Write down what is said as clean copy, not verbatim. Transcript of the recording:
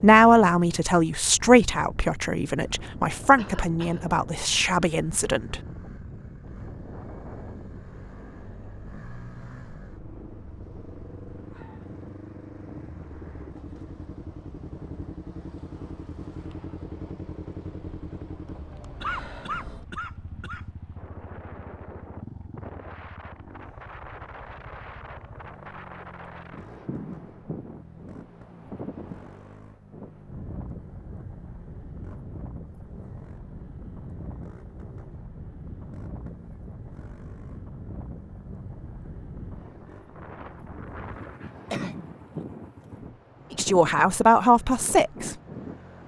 Now allow me to tell you straight out, Pyotr Ivanitch, my frank opinion about this shabby incident. Your house about 6:30.